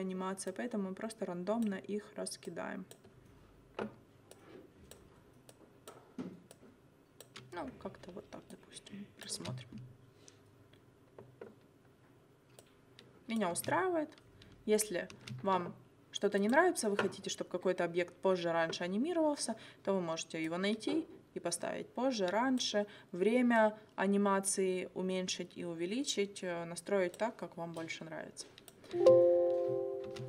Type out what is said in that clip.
анимация, поэтому мы просто рандомно их раскидаем. Ну, как-то вот так, допустим, просмотрим. Меня устраивает. Если вам что-то не нравится, вы хотите, чтобы какой-то объект позже, раньше анимировался, то вы можете его найти и поставить позже, раньше, время анимации уменьшить и увеличить, настроить так, как вам больше нравится.